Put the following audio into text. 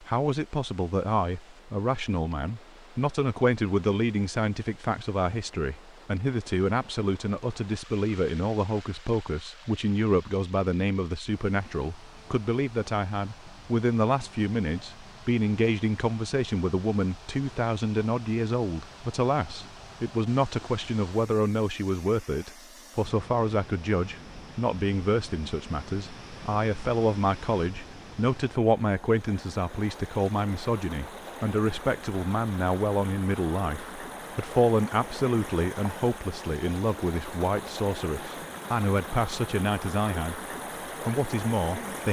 How was it possible that I, a rational man, not unacquainted with the leading scientific facts of our history, and hitherto an absolute and utter disbeliever in all the hocus-pocus, which in Europe goes by the name of the supernatural, could believe that I had, within the last few minutes, been engaged in conversation with a woman 2,000 and odd years old? But alas, it was not a question of whether or no she was worth it, for so far as I could judge, not being versed in such matters, I, a fellow of my college, noted for what my acquaintances are pleased to call my misogyny, and a respectable man now well on in middle life, had fallen absolutely and hopelessly in love with this white sorceress, and who had passed such a night as I had, and what is more, they